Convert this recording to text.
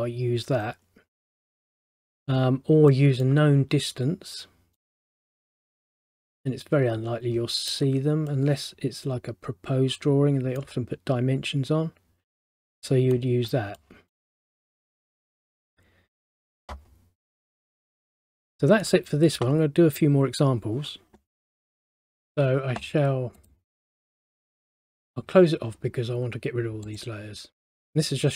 I use that, or use a known distance, and it's very unlikely you'll see them unless it's like a proposed drawing, and they often put dimensions on, so you would use that. So that's it for this one. I'm going to do a few more examples. So I'll close it off because I want to get rid of all these layers. This is just